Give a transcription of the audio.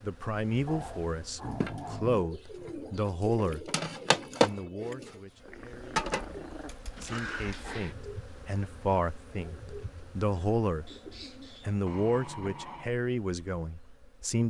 The primeval forests clothed the whole earth, and the war to which Harry seemed a faint and far thing. The whole earth, and the war to which Harry was going, seemed